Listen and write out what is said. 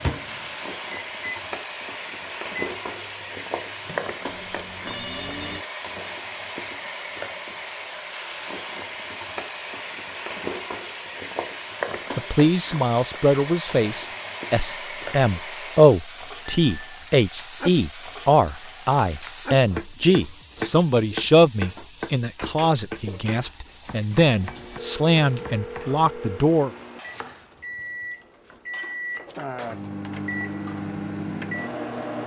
A pleased smile spread over his face. SMOTHERING. Somebody shoved me in that closet, he gasped, and then slammed and locked the door.